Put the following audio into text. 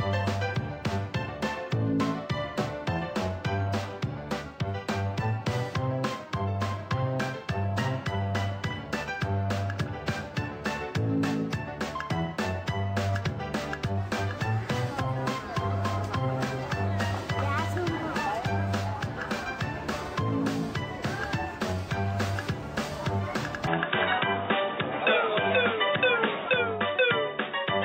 (no speech)